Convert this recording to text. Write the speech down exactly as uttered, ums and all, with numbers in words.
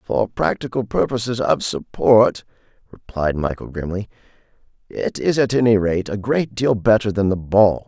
"For practical purposes of support," replied Michael grimly. "It is at any rate a great deal better than the ball.